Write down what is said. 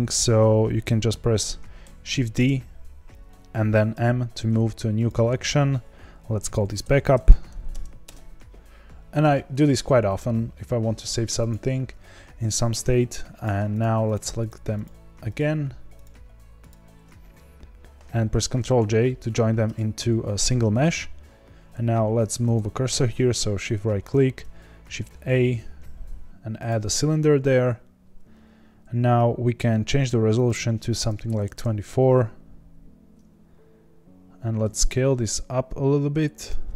So you can just press Shift D and then M to move to a new collection. Let's call this backup. And I do this quite often if I want to save something in some state. And now let's select them again and press Ctrl J to join them into a single mesh. And now let's move a cursor here, so Shift right click, Shift A, and add a cylinder there. And now we can change the resolution to something like 24. And let's scale this up a little bit.